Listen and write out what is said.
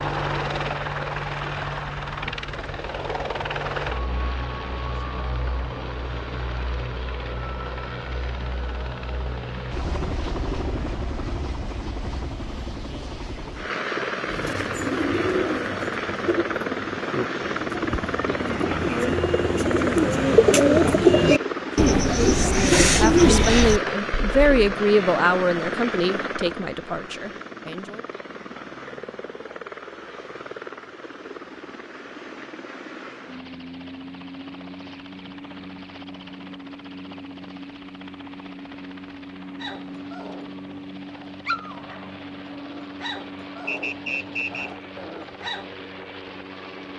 After spending a very agreeable hour in their company, take my departure. Angel?